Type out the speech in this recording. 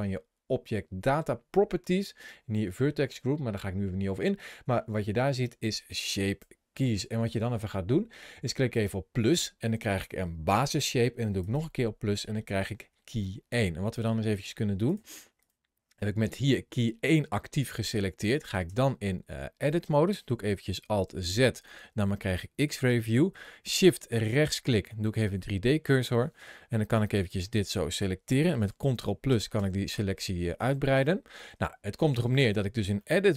van je object data properties in die vertex group, maar daar ga ik nu niet over in. Maar wat je daar ziet is shape keys. En wat je dan even gaat doen, is klik even op plus en dan krijg ik een basis shape en dan doe ik nog een keer op plus en dan krijg ik key 1. En wat we dan eens eventjes kunnen doen, heb ik met hier key 1 actief geselecteerd. Ga ik dan in edit modus, doe ik eventjes alt Z, dan krijg ik x-ray view, shift rechtsklik, doe ik even 3D cursor en dan kan ik eventjes dit zo selecteren en met ctrl plus kan ik die selectie uitbreiden. Nou, het komt erop neer dat ik dus in edit